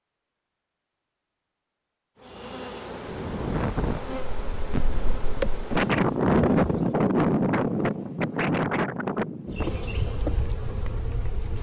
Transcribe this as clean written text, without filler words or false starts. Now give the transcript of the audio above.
(no speech)